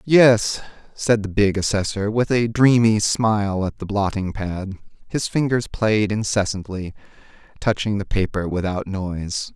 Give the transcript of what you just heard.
"Yes," said the big assessor, with a dreamy smile at the blotting pad. His fingers played incessantly, touching the paper without noise.